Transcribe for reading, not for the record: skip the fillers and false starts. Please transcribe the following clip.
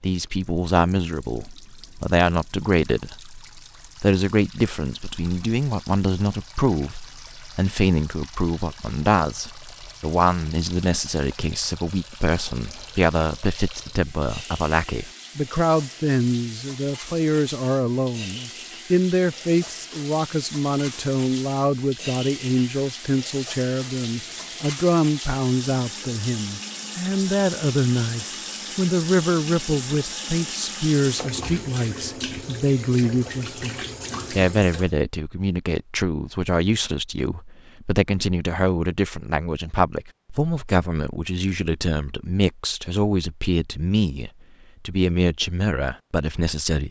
These peoples are miserable, but they are not degraded. There is a great difference between doing what one does not approve and feigning to approve what one does. The one is the necessary case of a weak person, the other befits the temper of a lackey. The crowd thins, the players are alone. In their faith's raucous monotone, loud with gaudy angels, tinsel cherubim, a drum pounds out the hymn. And that other night, when the river rippled with faint spears of street lights, vaguely reflected. They are very ready to communicate truths which are useless to you, but they continue to hold a different language in public. The form of government which is usually termed mixed has always appeared to me to be a mere chimera, but if necessary,